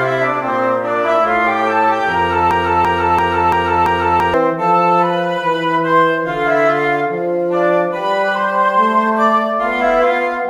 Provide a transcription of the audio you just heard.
(no speech)